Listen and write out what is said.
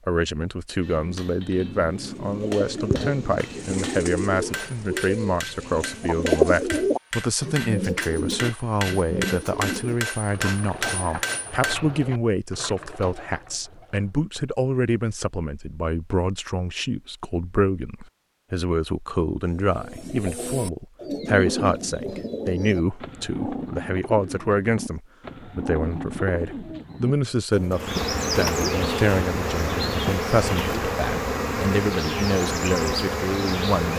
A regiment with 2 guns led the advance on the west of the turnpike, and the heavier mass of infantry marched across the field on the left. But the Southern infantry were so far away that the artillery fire did not harm. Hats were giving way to soft felt hats, and boots had already been supplemented by broad strong shoes called brogans. His words were cold and dry, even formal. Harry's heart sank. They knew, too, the heavy odds that were against them, but they were not afraid. The minister said nothing, standing and staring at the general, then fascinated with that, and everybody's nose blows victory won.